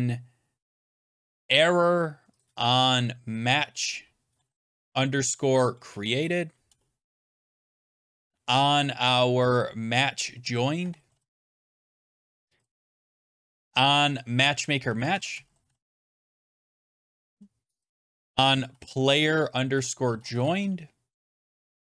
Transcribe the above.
error on match underscore created on our match joined on matchmaker match on player underscore joined